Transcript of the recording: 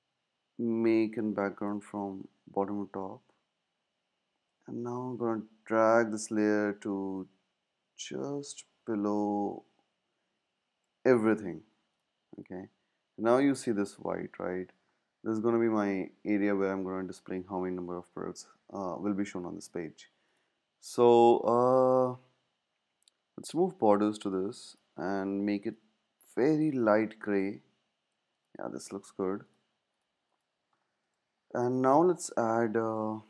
make a background from bottom to top, and now I'm going to drag this layer to just below everything. Okay, now you see this white, right? This is going to be my area where I'm going to display how many number of products will be shown on this page. So let's move borders to this and make it very light gray. Yeah, this looks good. And now let's add